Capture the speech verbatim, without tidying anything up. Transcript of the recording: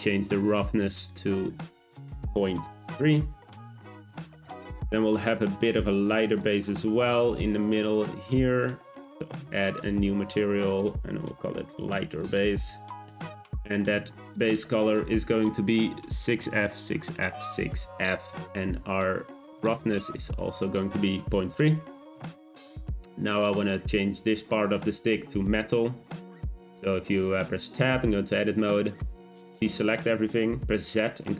change the roughness to zero point three. Then we'll have a bit of a lighter base as well in the middle here. So add a new material and we'll call it lighter base. And that base color is going to be six F, six F, six F. And our roughness is also going to be zero point three. Now I want to change this part of the stick to metal. So if you uh, press tab and go to edit mode, deselect everything, press Z and